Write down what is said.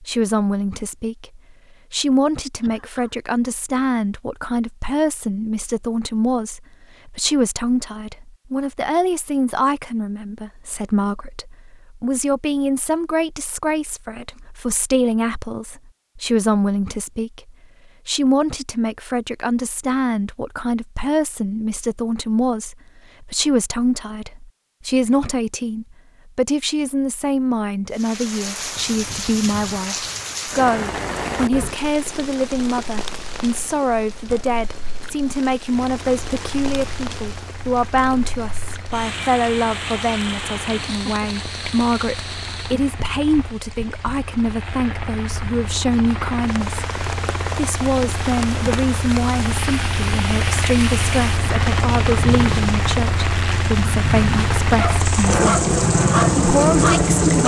She was unwilling to speak. She wanted to make Frederick understand what kind of person Mr. Thornton was, but she was tongue-tied. "One of the earliest things I can remember," said Margaret, "was your being in some great disgrace, Fred, for stealing apples." She was unwilling to speak. She wanted to make Frederick understand what kind of person Mr. Thornton was, but she was tongue-tied. "She is not 18, but if she is in the same mind another year, she is to be my wife. Go, when his cares for the living mother and sorrow for the dead seem to make him one of those peculiar people who are bound to us by a fellow love for them that are taken away. Margaret, it is painful to think I can never thank those who have shown you kindness." This was, then, the reason why his sympathy in her extreme distress at her father's leaving the church had been so faintly expressed in his letter. He quarrelled